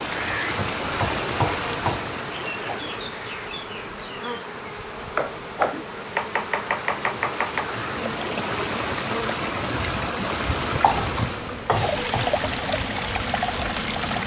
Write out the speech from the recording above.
(no speech)